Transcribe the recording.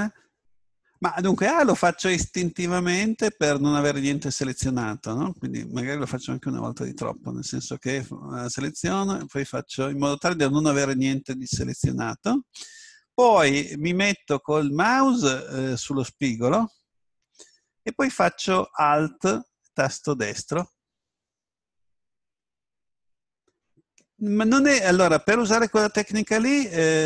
Ma dunque A lo faccio istintivamente per non avere niente selezionato, no? Quindi magari lo faccio anche una volta di troppo, nel senso che seleziono e poi faccio in modo tale da non avere niente di selezionato. Poi mi metto col mouse sullo spigolo e poi faccio Alt, tasto destro. Ma non è, allora, per usare quella tecnica lì